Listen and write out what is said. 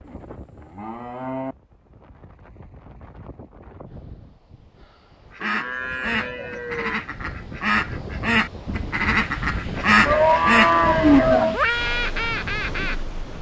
(no speech)